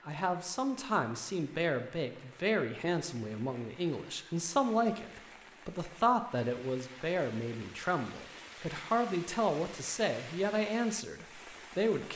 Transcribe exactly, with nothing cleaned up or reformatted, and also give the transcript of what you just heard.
I have sometimes seen bear bake very handsomely among the English, and some like it; but the thought that it was bear made me tremble. I could hardly tell what to say, yet I answered, they would